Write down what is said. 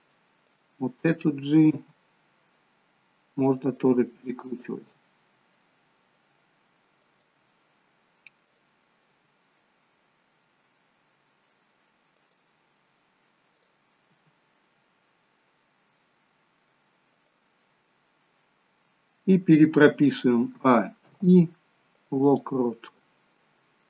от ето G може да то приключва. И перепрописываем A и log root.